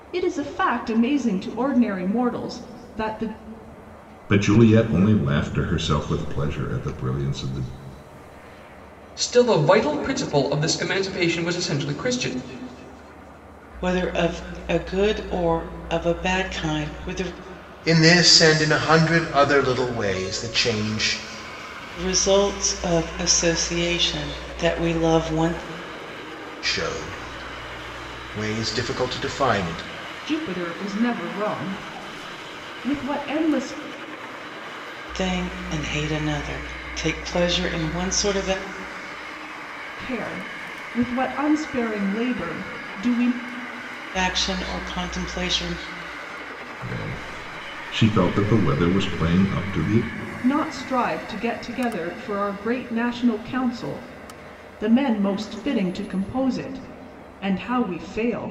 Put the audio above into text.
It is a fact amazing to ordinary mortals that the... But Juliet only laughed to herself with pleasure at the brilliance of the... Still, the vital principle of this emancipation was essentially Christian. Whether of a good or of a bad kind, in this and in 100 other little ways, the change... results of association, that we love one showed. Ways difficult to define it. Jupiter was never wrong. With what endless thing and hate another, take pleasure in one sort of care, with what unsparing labor do we action or contemplation. Then she felt that the weather was playing up to the... Not strive to get together for our great national council, the men most fitting to compose it, and how we fail.